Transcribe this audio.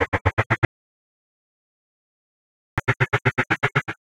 (no speech)